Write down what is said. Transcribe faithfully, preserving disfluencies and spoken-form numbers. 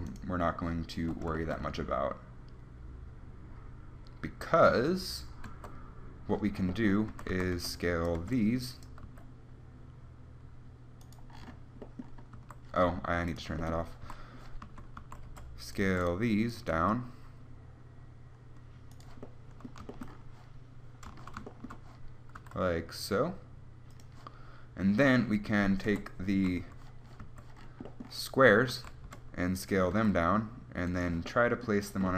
we're not going to worry that much about, because what we can do is scale these. Oh, I need to turn that off. Scale these down. Like so. And then we can take the squares and scale them down, and then try to place them on